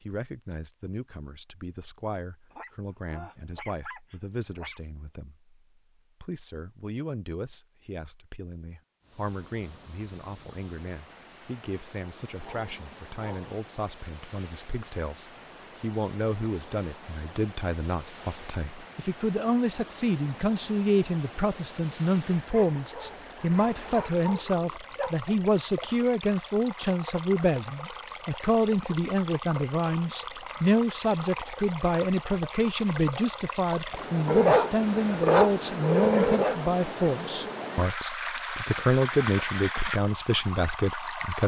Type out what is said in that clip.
He recognized the newcomers to be the squire, Colonel Graham, and his wife, with a visitor staying with them. "Please, sir, will you undo us?" he asked appealingly. Farmer Green, and he's an awful angry man, he gave Sam such a thrashing for tying an old saucepan to one of his pig's tails. He won't know who has done it, and I did tie the knots awful tight. If he could only succeed in conciliating the Protestant nonconformists, he might flatter himself that he was secure against all chance of rebellion. According to the Anglican divines, no subject could by any provocation be justified in withstanding the Lord's anointed by force. Did the colonel good-naturedly put down his fishing basket and cut